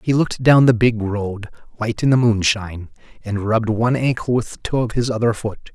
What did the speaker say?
He looked down the big road, white in the moonshine, and rubbed one ankle with the toe of his other foot.